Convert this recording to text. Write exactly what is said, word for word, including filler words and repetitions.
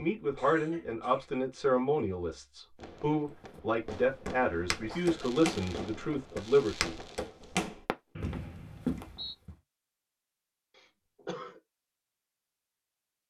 Meet with hardened and obstinate ceremonialists, who, like deaf adders, refuse to listen to the truth of liberty.